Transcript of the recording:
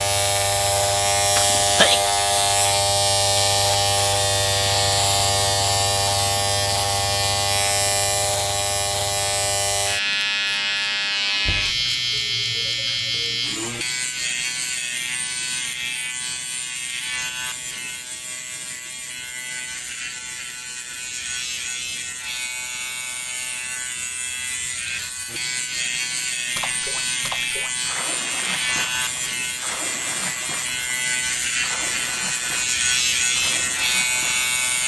(no speech)